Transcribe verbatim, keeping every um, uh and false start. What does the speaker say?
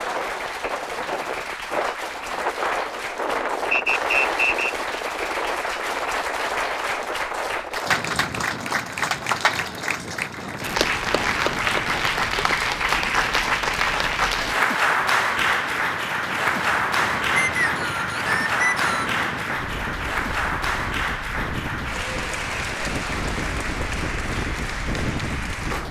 (no speech)